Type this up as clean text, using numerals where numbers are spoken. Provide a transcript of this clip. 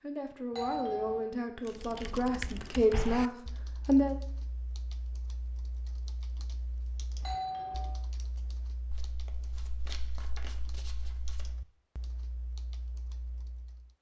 And after a while they all went out to a plot of grass at the cave's mouth, and there